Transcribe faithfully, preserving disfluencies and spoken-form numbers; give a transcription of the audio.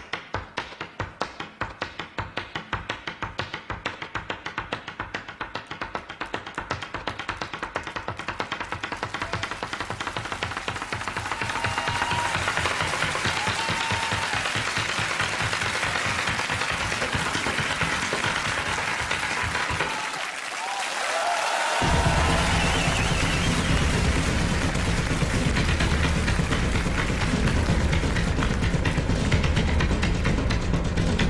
(no speech)